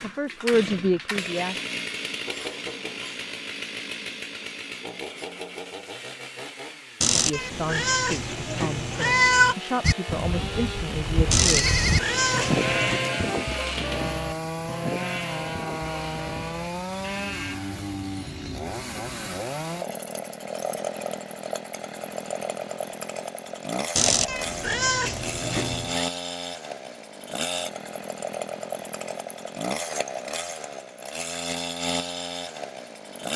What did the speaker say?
The first words of the Ecclesiastes. The astonished state of Tom King. The shopkeeper almost instantly reappeared.